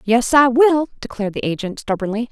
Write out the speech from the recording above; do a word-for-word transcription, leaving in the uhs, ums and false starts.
"Yes, I will," declared the agent stubbornly.